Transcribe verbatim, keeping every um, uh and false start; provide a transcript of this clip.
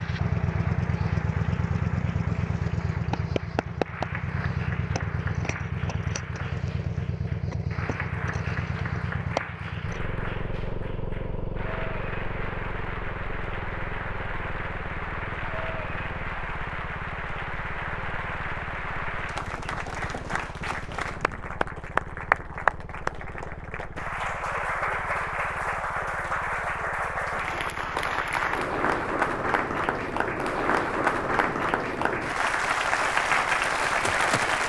(no speech)